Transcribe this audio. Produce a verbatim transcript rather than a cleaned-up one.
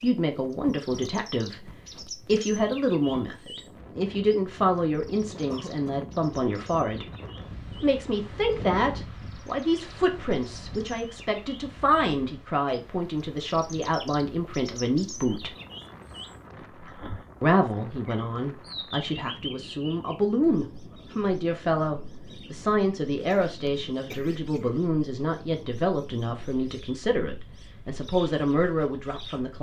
You'd make a wonderful detective if you had a little more method. If you didn't follow your instincts and that bump on your forehead. Makes me think that. Why, these footprints, which I expected to find, he cried, pointing to the sharply outlined imprint of a neat boot. Gravel, he went on. I should have to assume a balloon. My dear fellow, the science of the aerostation of dirigible balloons is not yet developed enough for me to consider it, and suppose that a murderer would drop from the